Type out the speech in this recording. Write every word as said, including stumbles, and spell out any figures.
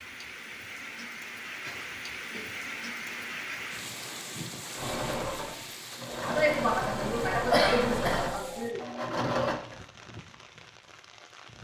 Apa yang